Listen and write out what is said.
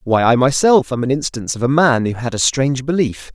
Why, I myself am an instance of a man who had a strange belief.